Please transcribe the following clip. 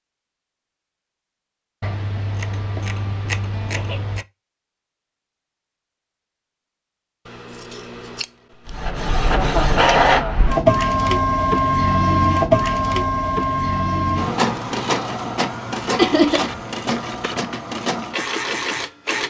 (no speech)